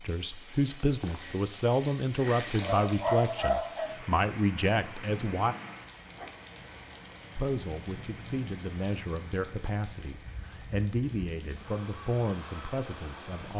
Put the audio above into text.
whose business was seldom interrupted by reflection might reject as wide a proposal which exceeded the measure of their capacity, and deviated from the forms and precedents of